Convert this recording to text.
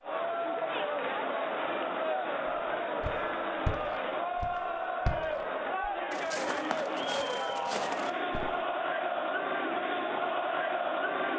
(no speech)